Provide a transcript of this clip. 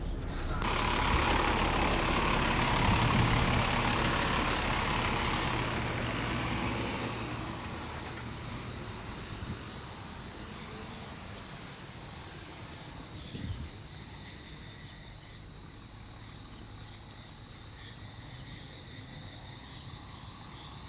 (no speech)